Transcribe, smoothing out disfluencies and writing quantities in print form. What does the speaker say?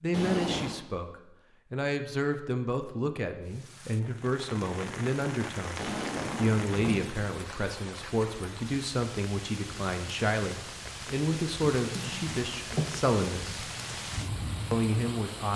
They met as she spoke, and I observed them both look at me and converse a moment in an undertone, the young lady apparently pressing the sportsman to do something which he declined shyly, and with a sort of sheepish sullenness, following him with